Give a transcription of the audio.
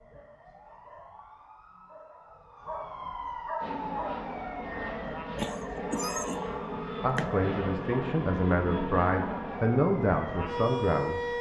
I claim the distinction as a matter of pride, and no doubt with some grounds.